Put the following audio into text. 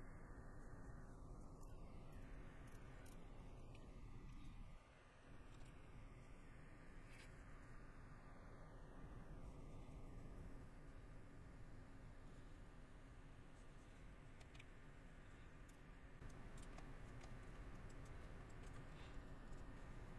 (no speech)